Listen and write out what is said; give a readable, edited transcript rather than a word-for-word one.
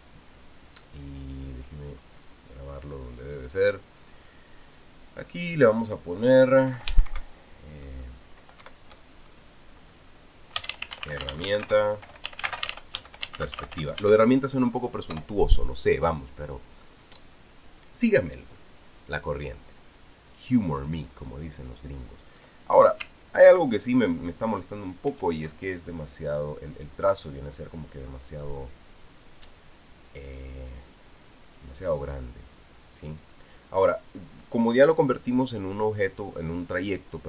Y déjenme grabarlo donde debe ser. Aquí le vamos a poner herramienta, perspectiva. Lo de herramienta suena un poco presuntuoso, lo sé, vamos, pero síganme la corriente. Humor me, como dicen los gringos. Ahora, hay algo que sí me está molestando un poco, y es que es demasiado, el trazo viene a ser como que demasiado grande, ¿sí? Ahora, como ya lo convertimos en un objeto, en un trayecto,